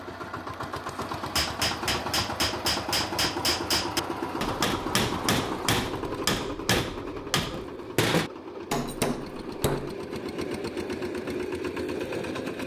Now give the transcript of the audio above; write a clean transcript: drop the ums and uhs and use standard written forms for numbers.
(no speech)